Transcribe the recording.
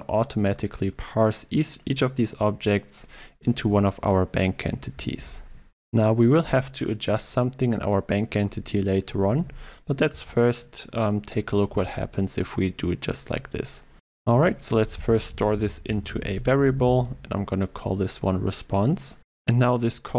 automatically parse each of these objects into one of our bank entities. Now we will have to adjust something in our bank entity later on, but let's first take a look what happens if we do it just like this. Alright, so let's first store this into a variable, and I'm going to call this one response. And now this code